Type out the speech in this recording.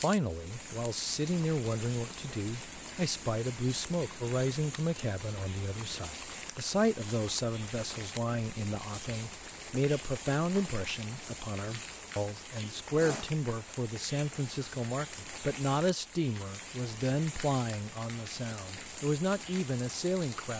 Finally, while sitting there wondering what to do, I spied a blue smoke arising from a cabin on the other side. The sight of those 7 vessels lying in the offing made a profound impression upon our hulls and square timber for the San Francisco market. But not a steamer was then plying on the Sound. There was not even a sailing craft